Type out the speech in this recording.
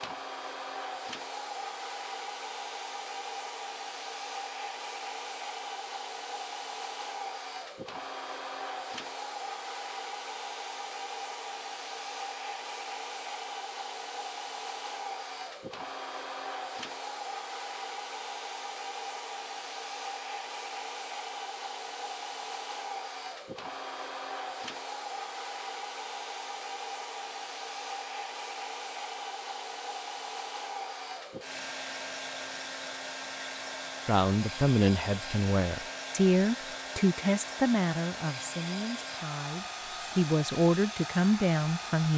Crown the feminine head can wear. Here, to test the matter of Simeon's pride, he was ordered to come down from